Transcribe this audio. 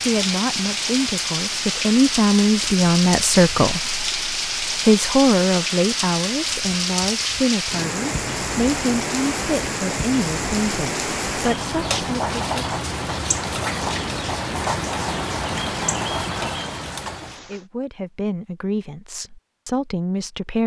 He had not much intercourse with any families beyond that circle. His horror of late hours and large dinner parties made him unfit for any acquaintance, but such it would have been a grievance, insulting Mr. Perry.